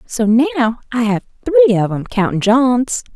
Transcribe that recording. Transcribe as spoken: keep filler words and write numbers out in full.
So now I have three of them, counting John's.